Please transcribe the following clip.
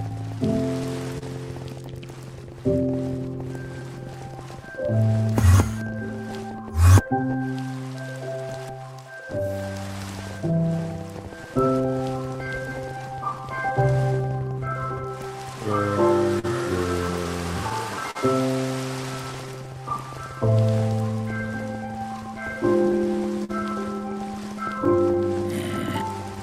(no speech)